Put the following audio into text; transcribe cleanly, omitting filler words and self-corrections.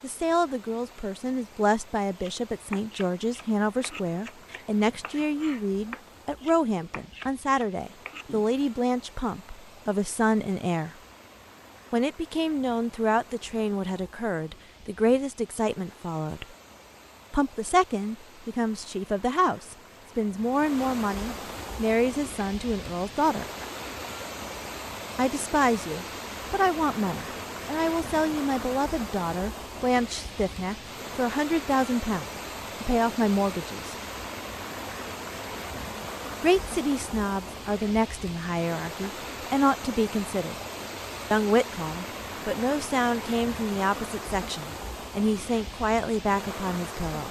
The sale of the girl's person is blessed by a bishop at St. George's, Hanover Square, and next year you read, at Roehampton, on Saturday, the Lady Blanche Pump, of a son and heir. When it became known throughout the train what had occurred, the greatest excitement followed. Pump II becomes chief of the house, spends more and more money, marries his son to an earl's daughter. I despise you, but I want money, and I will sell you my beloved daughter, Blanche Stiffneck, for 100,000 pounds to pay off my mortgages. Great city snobs are the next in the hierarchy, and ought to be considered. Young Whitcomb, but no sound came from the opposite section, and he sank quietly back upon his pillow.